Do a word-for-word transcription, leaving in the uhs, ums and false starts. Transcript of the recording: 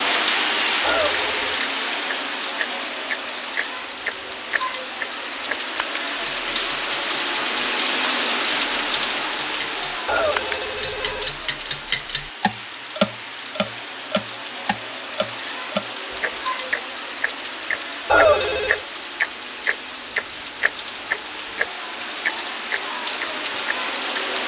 (no speech)